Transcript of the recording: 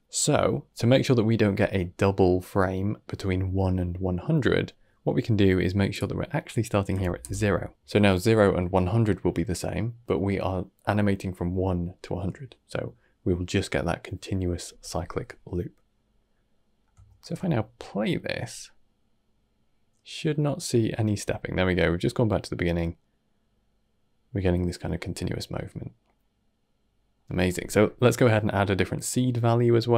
So to make sure that we don't get a double frame between 1 and 100, what we can do is make sure that we're actually starting here at 0. So now 0 and 100 will be the same, but we are animating from 1 to 100. So we will just get that continuous cyclic loop. So if I now play this, should not see any stepping. There we go. We've just gone back to the beginning. We're getting this kind of continuous movement. Amazing. So let's go ahead and add a different seed value as well.